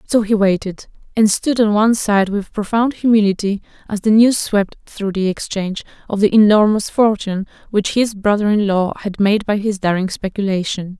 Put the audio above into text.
So he waited and stood on one side with profound humility as the news swept through the exchange of the enormous fortune which his brother-in-law had made by his daring speculation.